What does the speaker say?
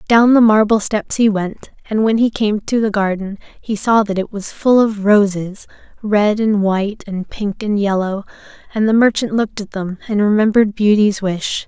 Down the marble steps he went, and when he came to the garden, he saw that it was full of roses, red and white and pink and yellow, and the merchant looked at them and remembered Beauty's wish.